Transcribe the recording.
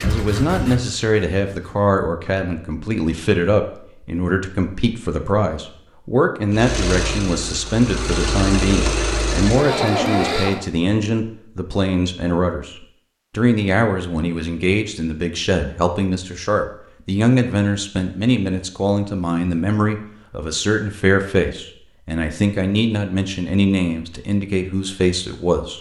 as it was not necessary to have the car or cabin completely fitted up in order to compete for the prize. Work in that direction was suspended for the time being, and more attention was paid to the engine, the planes, and rudders. During the hours when he was engaged in the big shed helping Mr. Sharp, the young inventor spent many minutes calling to mind the memory of a certain fair face, and I think I need not mention any names to indicate whose face it was.